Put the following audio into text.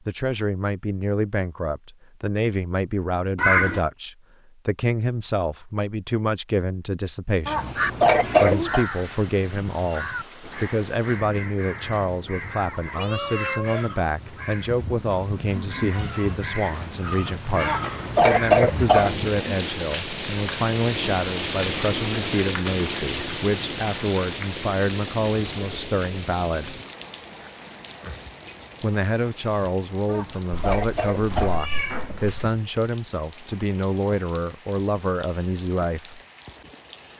The treasury might be nearly bankrupt. The navy might be routed by the Dutch. The king himself might be too much given to dissipation. But his people forgave him all, because everybody knew that Charles would clap an honest citizen on the back and joke with all who came to see him feed the swans in Regent Park. It met with disaster at Edgehill, and was finally shattered by the crushing defeat of Naseby, which afterward inspired Macaulay's most stirring ballad. When the head of Charles rolled from the velvet-covered block, his son showed himself to be no loiterer or lover of an easy life.